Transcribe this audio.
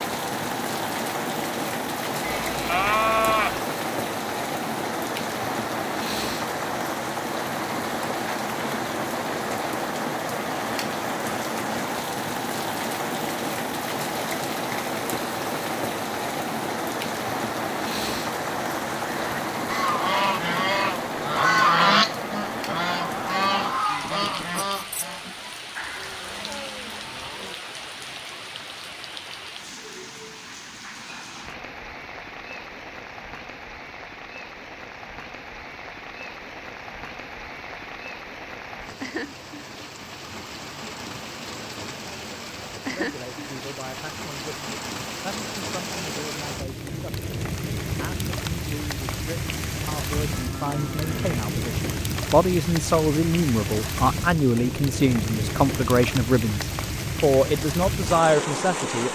Bodies and souls innumerable are annually consumed in this conflagration of ribbons, for it was not desire of necessity